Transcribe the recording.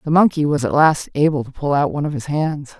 The monkey was at last able to pull out one of his hands.